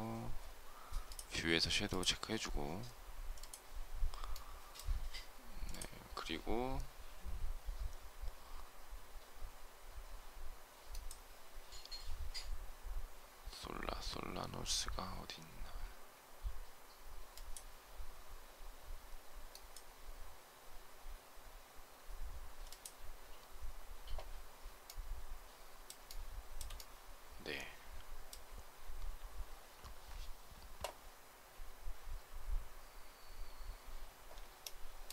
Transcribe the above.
뷰에서 섀도우 체크해주고, 네, 그리고 솔라노스가 어디 있나? 네.